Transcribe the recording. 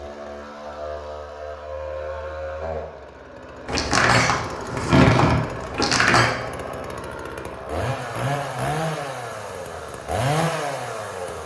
(no speech)